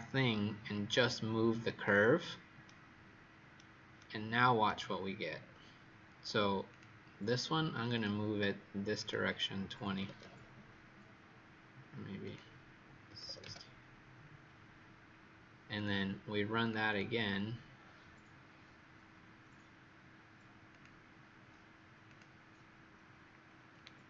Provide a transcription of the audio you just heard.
thing and just move the curve, and now watch what we get. So this one, I'm going to move it this direction 20, maybe 60, and then we run that again.